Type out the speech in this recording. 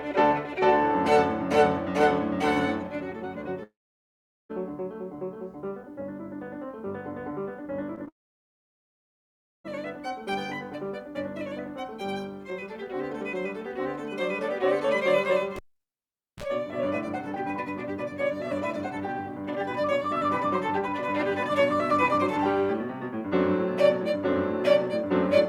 (no speech)